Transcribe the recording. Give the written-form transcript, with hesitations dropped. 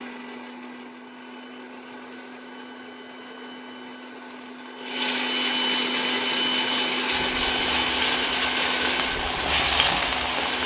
(no speech)